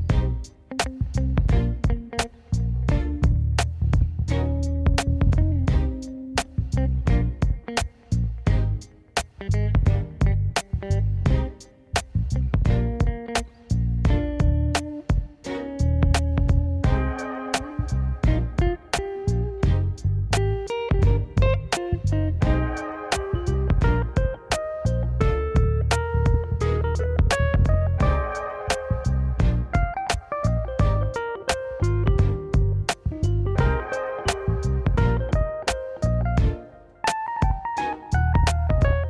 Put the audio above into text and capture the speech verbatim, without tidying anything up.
(no speech)